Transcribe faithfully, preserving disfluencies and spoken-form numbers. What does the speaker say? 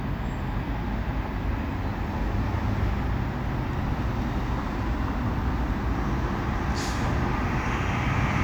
(no speech)